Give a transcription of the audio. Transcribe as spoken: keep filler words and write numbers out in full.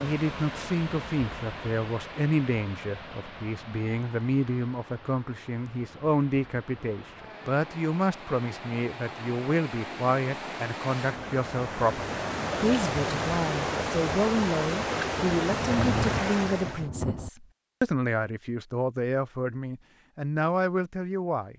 He did not think or think that there was any danger of his being the medium of accomplishing his own decapitation. But you must promise me that you will be quiet and conduct yourself properly. Please be to God. So bowing low, he reluctantly took leave of the princess. Certainly I refused all they offered me, and now I will tell you why.